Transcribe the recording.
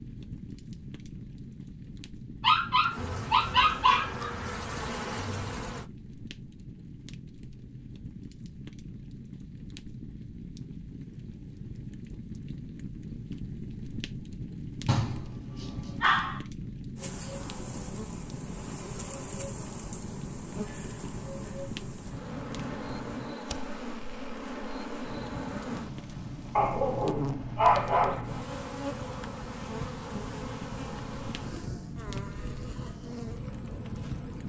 (no speech)